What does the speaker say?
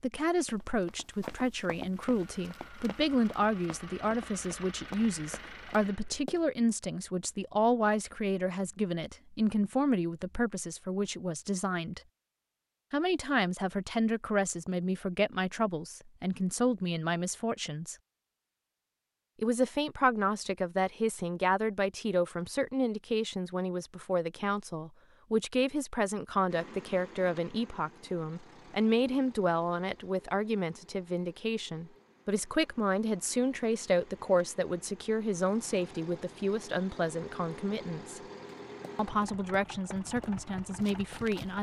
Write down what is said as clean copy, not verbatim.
The cat is reproached with treachery and cruelty, but Bigland argues that the artifices which it uses are the particular instincts which the all-wise Creator has given it, in conformity with the purposes for which it was designed. How many times have her tender caresses made me forget my troubles, and consoled me in my misfortunes? It was a faint prognostic of that hissing gathered by Tito from certain indications when he was before the council, which gave his present conduct the character of an epoch to him, and made him dwell on it with argumentative vindication. But his quick mind had soon traced out the course that would secure his own safety with the fewest unpleasant concomitants. All possible directions and circumstances may be free and